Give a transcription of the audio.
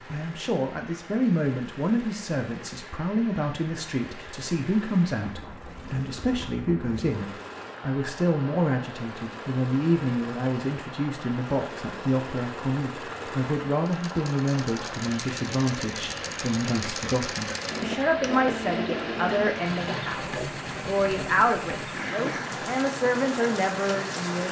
I am sure at this very moment one of his servants is prowling about in the street to see who comes out, and especially who goes in. I was still more agitated than on the evening when I was introduced in the box at the Opera Comique. I would rather have been remembered to my disadvantage than thus forgotten. Shut up in my study at the other end of the house. Rory is out of range, and the servants are never near